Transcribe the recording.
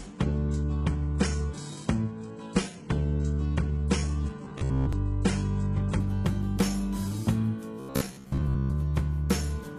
(no speech)